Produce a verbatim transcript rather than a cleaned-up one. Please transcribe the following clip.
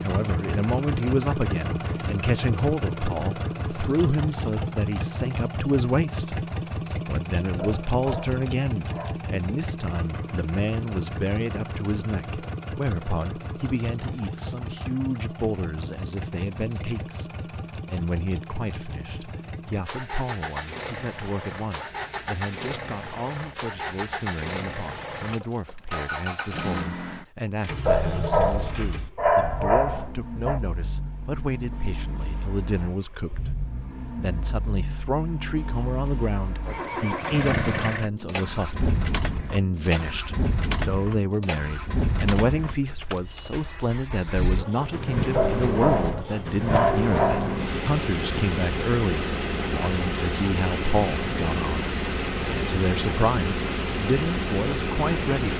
However, in a moment he was up again, and catching hold of Paul, threw him so that he sank up to his waist. But then it was Paul's turn again, and this time the man was buried up to his neck, whereupon he began to eat some huge boulders as if they had been cakes, and when he had quite finished, he offered Paul one to set to work at once, and had just got all his vegetables simmering in the pot when the dwarf appeared as before, and asked to have some stew. The dwarf took no notice, but waited patiently till the dinner was cooked. Then suddenly throwing Treecomber on the ground, he ate up the contents of the saucepan, and vanished. So they were married, and the wedding feast was so splendid that there was not a kingdom in the world that did not hear of it. Hunters came back early, longing to see how Paul got on, and to their surprise, dinner was quite ready